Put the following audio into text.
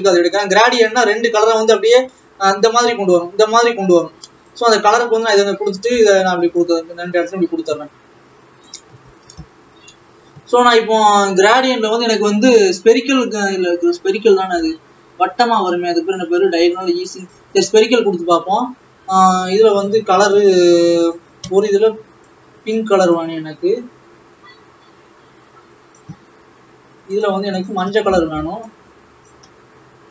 அது எடுக்கிறேன். கிராடியன்ட்னா 2 கலரை வந்து அப்படியே அந்த மாதிரி கொண்டு வரும், இந்த மாதிரி கொண்டு வரும். ஸோ அந்த கலருக்கு வந்து நான் இதை கொடுத்துட்டு இதை நான் அப்படி கொடுத்துறேன், 2 இடத்துல இப்படி கொடுத்துட்றேன். ஸோ நான் இப்போ கிராடியன்ட்ல வந்து எனக்கு வந்து ஸ்பெரிக்கல் இல்லை, ஸ்பெரிக்கல் தானே அது வட்டமாக வருமே, அதுக்கு என்ன பேர் டயகனல் ஈஸி. ஸ்பெரிக்கல் கொடுத்து பார்ப்போம். இதில் வந்து கலரு ஒரு இதில் பிங்க் கலர் வேணும் எனக்கு, இதில் வந்து எனக்கு மஞ்சள் கலர் வேணும்.